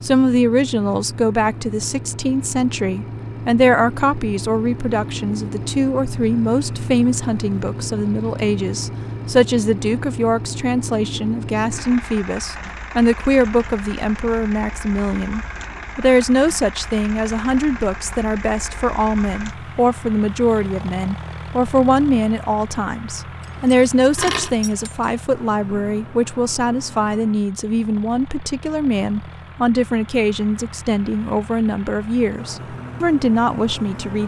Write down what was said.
Some of the originals go back to the 16th century, and there are copies or reproductions of the 2 or 3 most famous hunting books of the Middle Ages, such as the Duke of York's translation of Gaston Phoebus and the Queer Book of the Emperor Maximilian. But there is no such thing as 100 books that are best for all men, or for the majority of men, or for one man at all times. And there is no such thing as a 5-foot library which will satisfy the needs of even one particular man on different occasions extending over a number of years. Reverend did not wish me to read